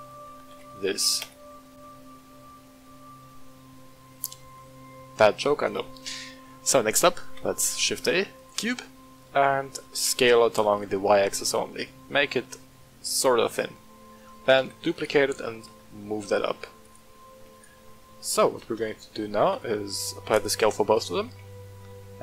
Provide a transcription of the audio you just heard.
this. Bad joke, I know. So next up, let's Shift A, cube, and scale it along the y-axis only. Make it sort of thin. Then duplicate it and move that up. So what we're going to do now is apply the scale for both of them.